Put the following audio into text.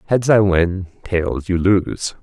Heads I win, tails you lose.